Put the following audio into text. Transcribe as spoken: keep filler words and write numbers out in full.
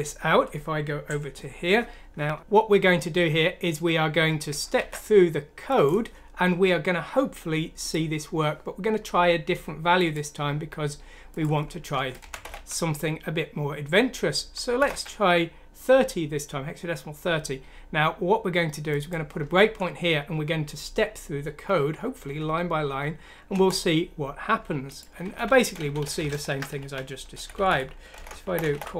this out. If I go over to here, now what we're going to do here is we are going to step through the code and we are going to hopefully see this work, but we're going to try a different value this time because we want to try something a bit more adventurous. So let's try thirty this time, hexadecimal thirty. Now what we're going to do is we're going to put a breakpoint here and we're going to step through the code, hopefully line by line, and we'll see what happens. And basically we'll see the same thing as I just described. So if I do